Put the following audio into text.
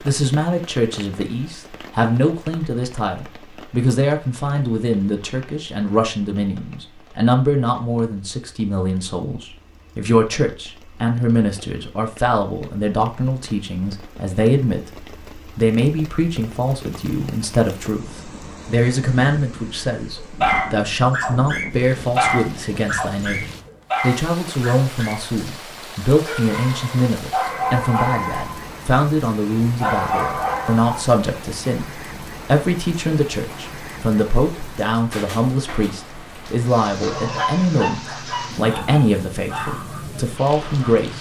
The schismatic churches of the East have no claim to this title, because they are confined within the Turkish and Russian dominions, and number not more than 60 million souls. If your church and her ministers are fallible in their doctrinal teachings, as they admit, they may be preaching falsehood to you instead of truth. There is a commandment which says, "Thou shalt not bear false witness against thy neighbor." They traveled to Rome from Mosul, built near ancient Nineveh, and from Baghdad, founded on the ruins of Babylon, were not subject to sin. Every teacher in the church, from the Pope down to the humblest priest, is liable at any moment, like any of the faithful, to fall from grace